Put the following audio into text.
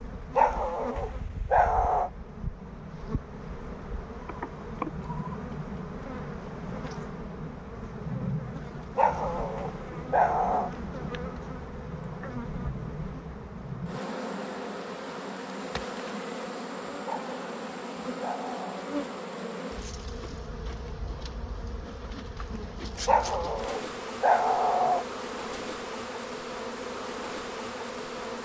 (no speech)